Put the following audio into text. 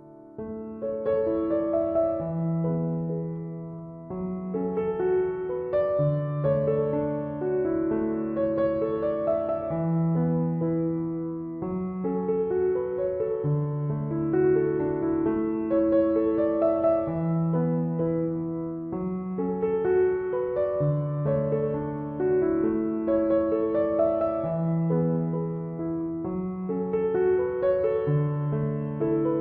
(no speech)